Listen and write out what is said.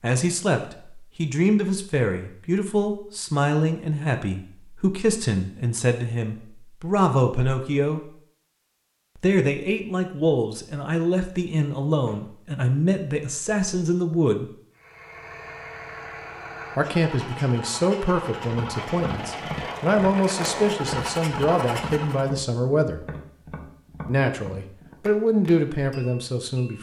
As he slept, he dreamed of his fairy, beautiful, smiling, and happy, who kissed him and said to him, "Bravo, Pinocchio! There they ate like wolves, and I left the inn alone, and I met the assassins in the wood." Our camp is becoming so perfect in its appointments, and I am almost suspicious of some drawback hidden by the summer weather. Naturally, but it wouldn't do to pamper them so soon before